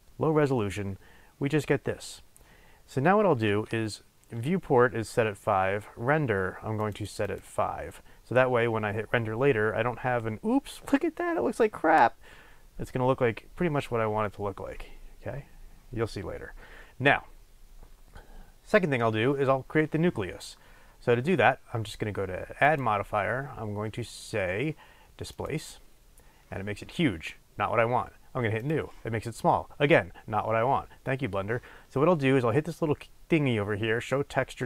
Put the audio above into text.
low resolution, we just get this. So now what I'll do is viewport is set at 5, render I'm going to set at 5. So that way when I hit render later, I don't have an oops, look at that, it looks like crap. It's going to look like pretty much what I want it to look like. Okay, you'll see later. Now, second thing I'll do is I'll create the nucleus. So to do that, I'm just going to go to add modifier. I'm going to say displace, and it makes it huge, not what I want. I'm going to hit new. It makes it small. Again, not what I want. Thank you, Blender. So what I'll do is I'll hit this little thingy over here, show texture